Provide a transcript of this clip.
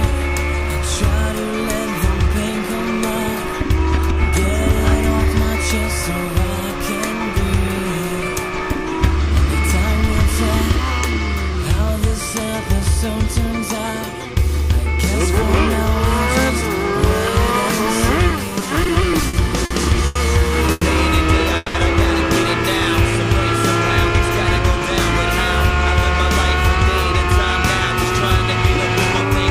(no speech)